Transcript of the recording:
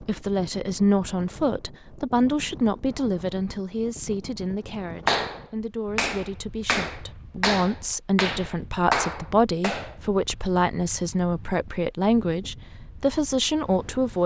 If the letter is not on foot, the bundle should not be delivered until he is seated in the carriage and the door is ready to be shut. Once, and of different parts of the body, for which politeness has no appropriate language, the physician ought to avoid